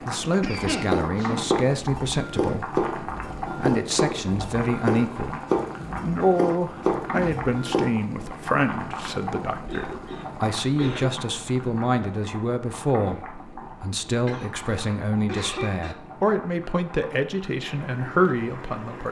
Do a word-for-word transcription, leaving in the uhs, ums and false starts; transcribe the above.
The slope of this gallery was scarcely perceptible, and its sections very unequal. "Oh, I had been staying with a friend," said the doctor. "I see you just as feeble-minded as you were before, and still expressing only despair." "Or it may point to agitation and hurry upon the part